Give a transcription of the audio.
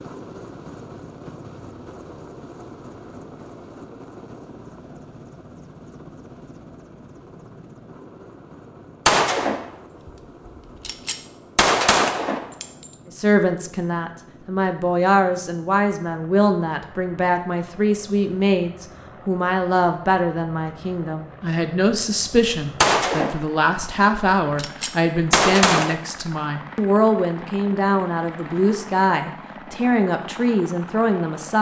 Servants cannot, and my boyars and wise men will not bring back my 3 sweet maids, whom I love better than my kingdom. I had no suspicion that for the last half hour I had been standing next to my... whirlwind came down out of the blue sky, tearing up trees and throwing them aside.